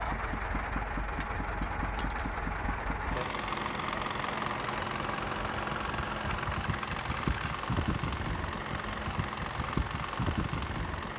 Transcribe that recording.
(no speech)